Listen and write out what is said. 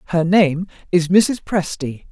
Her name is Mrs. Presty.